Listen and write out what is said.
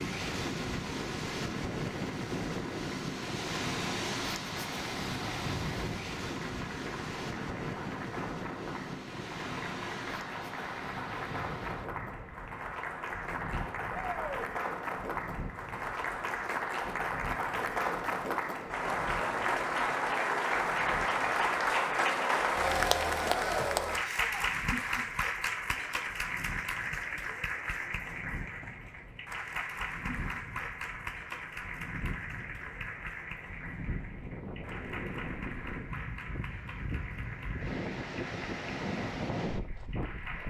(no speech)